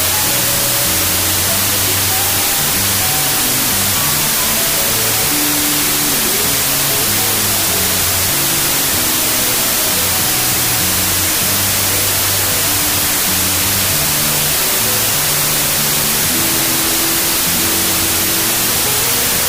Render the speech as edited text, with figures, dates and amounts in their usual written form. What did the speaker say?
(no speech)